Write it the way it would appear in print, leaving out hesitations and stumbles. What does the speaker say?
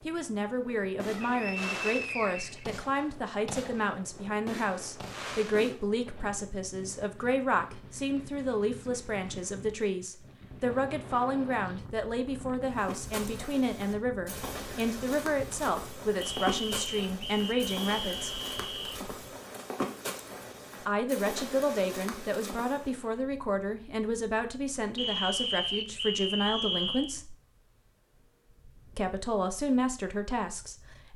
He was never weary of admiring the great forest that climbed the heights of the mountains behind their house. The great bleak precipices of gray rock seen through the leafless branches of the trees, the rugged falling ground that lay before the house and between it and the river itself with its rushing stream and raging rapids. I, the wretched little vagrant that was brought up before the recorder and was about to be sent to the house of refuge for juvenile delinquents? Capitola soon mastered her tasks,